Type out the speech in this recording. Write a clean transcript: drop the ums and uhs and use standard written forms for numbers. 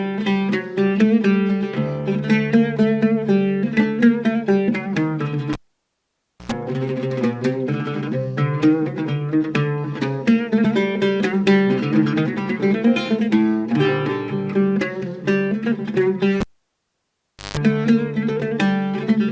(no speech)